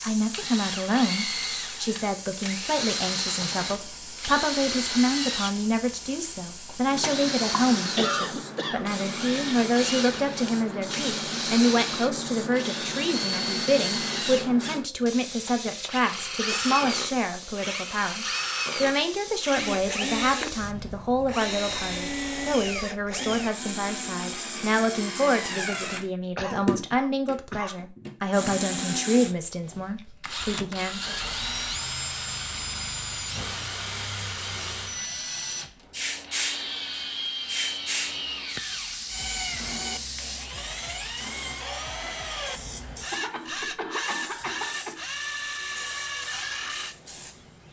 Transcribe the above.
"I never come out alone," she said, looking slightly anxious and troubled. "Papa laid his commands upon me never to do so, that I shall leave it at home in future. But neither he nor those who looked up to him as their chief, and who went close to the verge of treason at his bidding, would consent to admit the subject's grasp to the smallest share of political power." The remainder of the short voyage was a happy time to the whole of our little party. Zoe, with her restored husband by her side, now looking forward to the visit to Viamede with almost unmingled pleasure. "I hope I don't intrude, Miss Dinsmore," he began.